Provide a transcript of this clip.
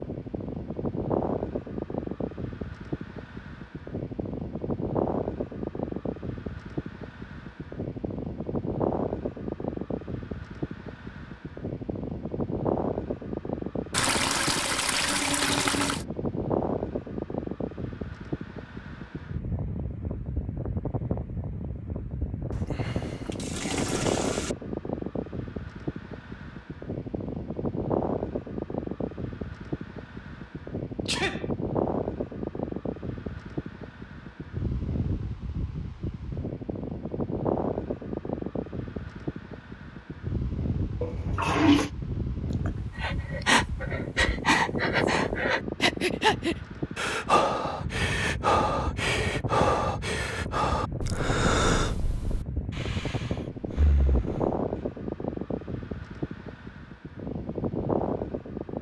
(no speech)